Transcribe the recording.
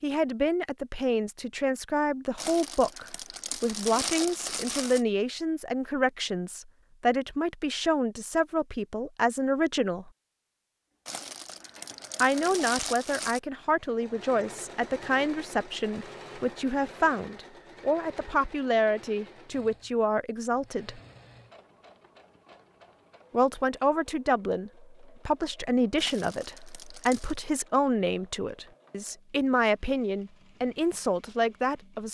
He had been at the pains to transcribe the whole book, with blottings, interlineations, and corrections, that it might be shown to several people as an original. I know not whether I can heartily rejoice at the kind reception which you have found, or at the popularity to which you are exalted. Walt went over to Dublin, published an edition of it, and put his own name to it. It is, in my opinion, an insult like that of